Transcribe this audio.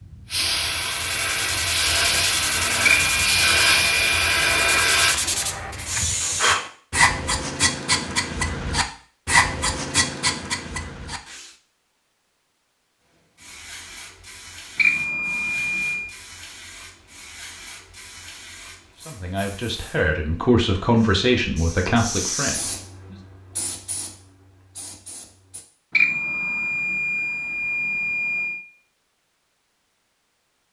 Something I've just heard in course of conversation with a Catholic friend.